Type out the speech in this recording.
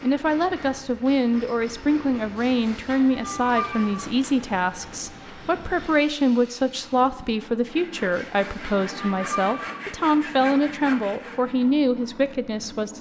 and if I let a gust of wind or a sprinkling of rain turn me aside from these easy tasks, what preparation would such sloth be for the future? I proposed to myself. Tom fell in a tremble, for he knew his wickedness was